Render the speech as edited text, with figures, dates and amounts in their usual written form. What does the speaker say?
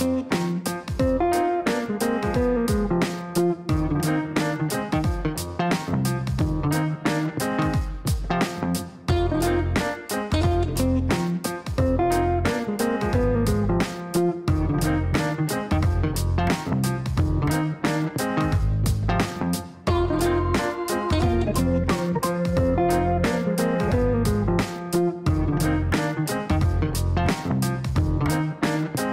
(no speech)